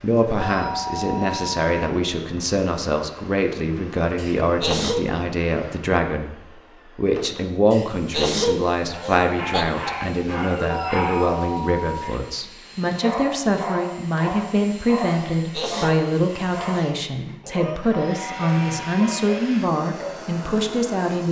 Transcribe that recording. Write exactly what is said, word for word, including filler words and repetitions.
Nor perhaps is it necessary that we should concern ourselves greatly regarding the origin of the idea of the dragon, which in one country symbolized fiery drought and in another overwhelming river floods. Much of their suffering might have been prevented by a little calculation. Had put us on this uncertain bark and pushed us out into